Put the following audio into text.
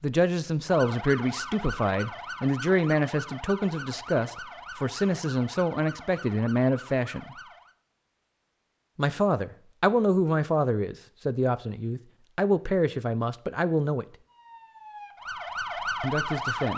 The judges themselves appeared to be stupefied, and the jury manifested tokens of disgust for cynicism so unexpected in a man of fashion. "My father! I will know who my father is," said the obstinate youth. "I will perish if I must, but I will know it." Conductor's defense.